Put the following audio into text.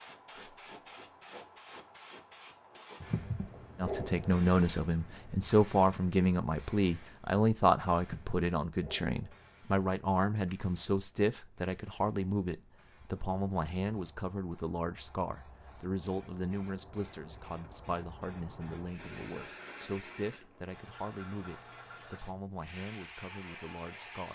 enough to take no notice of him, and so far from giving up my plea, I only thought how I could put it on good train. My right arm had become so stiff that I could hardly move it. The palm of my hand was covered with a large scar, the result of the numerous blisters caused by the hardness and the length of the work. So stiff that I could hardly move it. The palm of my hand was covered with a large scar.